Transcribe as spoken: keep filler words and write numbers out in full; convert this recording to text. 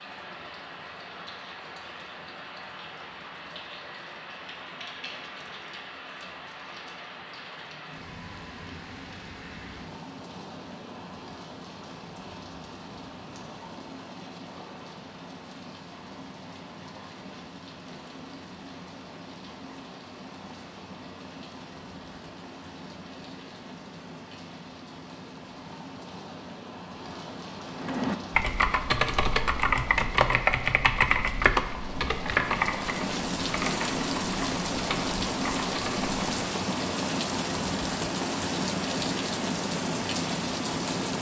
(no speech)